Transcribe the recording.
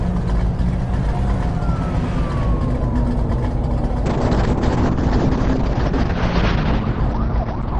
(no speech)